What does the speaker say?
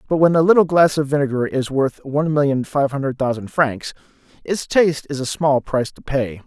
But when a little glass of vinegar is worth 1,500,000 francs, its taste is a small price to pay.